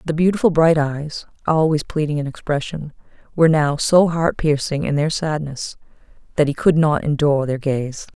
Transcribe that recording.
The beautiful bright eyes, always pleading in expression, were now so heart-piercing in their sadness that he could not endure their gaze.